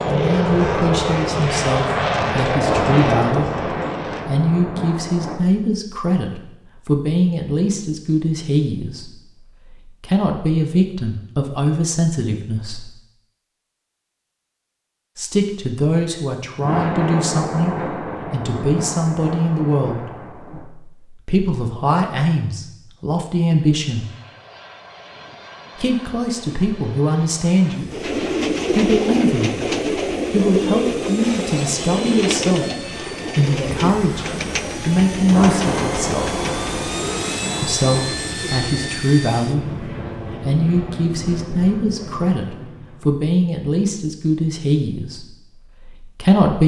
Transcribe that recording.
Every appreciates himself at his true value, and who gives his neighbours credit for being at least as good as he is, cannot be a victim of oversensitiveness. Stick to those who are trying to do something and to be somebody in the world. People of high aims, lofty ambition. Keep close to people who understand you, who believe in you, who will help you to discover yourself and encourage you to make the most of yourself at his true value, and who gives his neighbours credit for being at least as good as he is, cannot be